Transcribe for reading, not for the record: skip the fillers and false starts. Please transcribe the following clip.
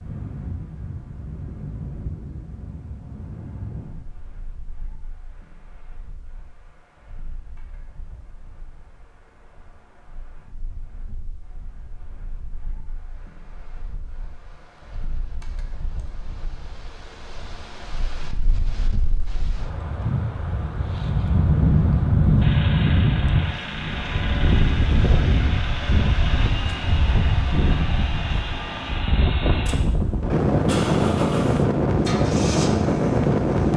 (no speech)